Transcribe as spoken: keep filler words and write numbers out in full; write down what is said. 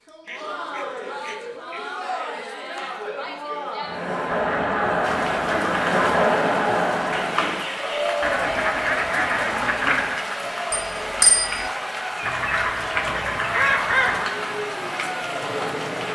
(no speech)